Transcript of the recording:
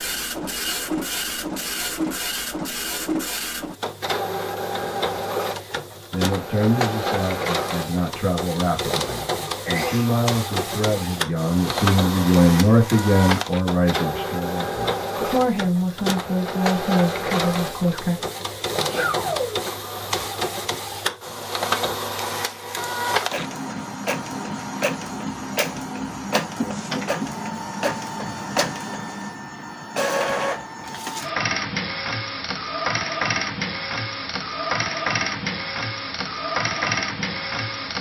They have turned to the south and did not travel rapidly. In 2 miles the thread had gone, it seemed to be going north again or rising straight up. Before him was one of those large hills covered with postcards.